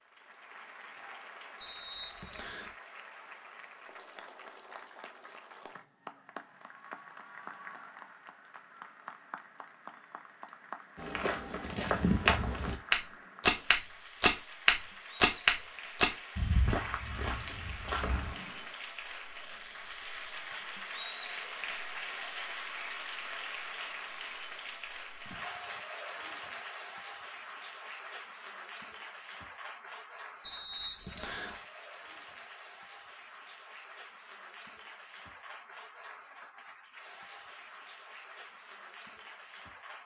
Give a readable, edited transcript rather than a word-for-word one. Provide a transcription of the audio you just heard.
(no speech)